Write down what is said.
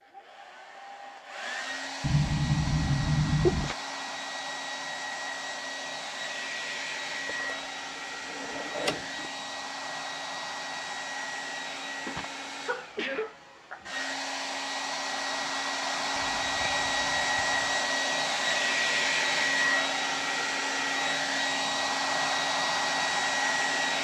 (no speech)